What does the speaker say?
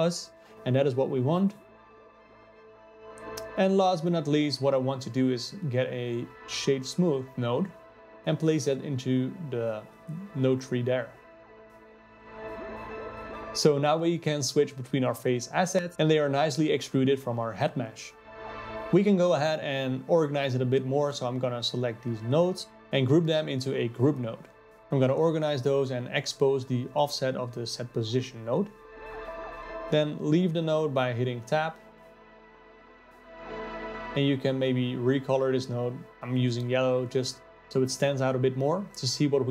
and that is what we want. And last but not least, what I want to do is get a shade smooth node and place that into the node tree there. So now we can switch between our face assets, and they are nicely extruded from our head mesh. We can go ahead and organize it a bit more, so I'm gonna select these nodes and group them into a group node. I'm gonna organize those and expose the offset of the set position node. Then leave the node by hitting tab. And you can maybe recolor this node. I'm using yellow just so it stands out a bit more to see what we